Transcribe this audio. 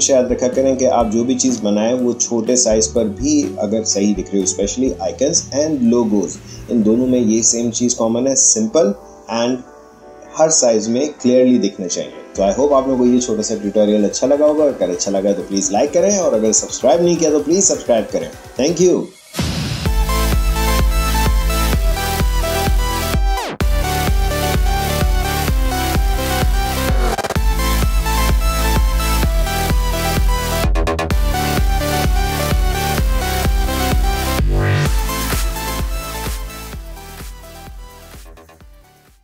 याद रखा करें कि आप जो भी चीज़ बनाएं वो छोटे साइज़ पर भी अगर सही दिख रही हो, स्पेशली आइकन्स एंड लोगोज, इन दोनों में ये सेम चीज़ कॉमन है, सिंपल एंड हर साइज़ में क्लियरली दिखना चाहिए। तो आई होप आप लोगों को ये छोटा सा ट्यूटोरियल अच्छा लगा होगा। अगर अच्छा लगा तो प्लीज़ लाइक करें और अगर सब्सक्राइब नहीं किया तो प्लीज़ सब्सक्राइब करें। Thank you.